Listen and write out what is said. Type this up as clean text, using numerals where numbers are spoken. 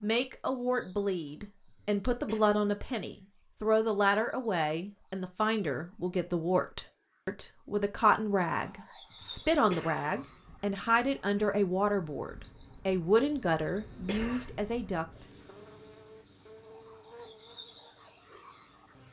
Make a wart bleed and put the blood on a penny. Throw the latter away and the finder will get the wart. With a cotton rag. Spit on the rag and hide it under a water board, a wooden gutter used as a duct